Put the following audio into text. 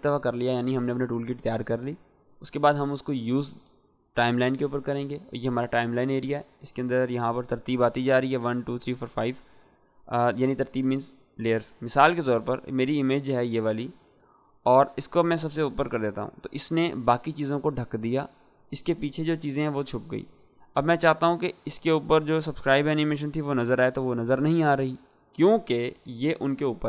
दफ़ा कर लिया, यानी हमने अपने टूल किट तैयार कर ली। उसके बाद हम उसको यूज़ टाइमलाइन के ऊपर करेंगे। ये हमारा टाइमलाइन एरिया है, इसके अंदर यहाँ पर तरतीब आती जा रही है 1 2 3 4 5, यानी तरतीब मीन्स लेयर्स। मिसाल के तौर पर मेरी इमेज है ये वाली, और इसको मैं सबसे ऊपर कर देता हूँ, तो इसने बाकी चीज़ों को ढक दिया, इसके पीछे जो चीज़ें हैं वो छुप गई। अब मैं चाहता हूँ कि इसके ऊपर जो सब्सक्राइब एनिमेशन थी वो नज़र आए, तो वो नज़र नहीं आ रही, क्योंकि ये उनके ऊपर